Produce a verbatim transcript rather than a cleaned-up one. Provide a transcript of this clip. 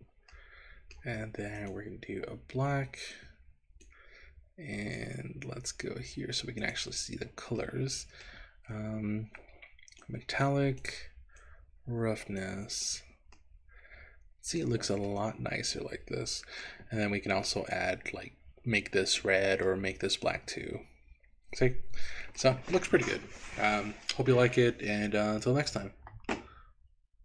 And then we're going to do a black. And let's go here so we can actually see the colors. Um, metallic, roughness. See, it looks a lot nicer like this. And then we can also add, like, make this red or make this black too. See? So, it looks pretty good. Um, hope you like it, and uh, until next time.